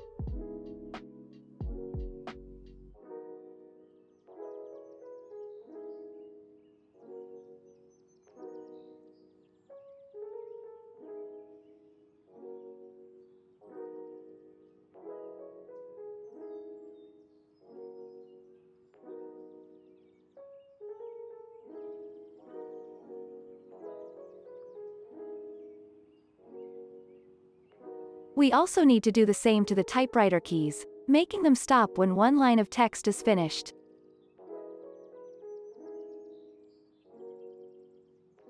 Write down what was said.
We also need to do the same to the typewriter keys, making them stop when one line of text is finished.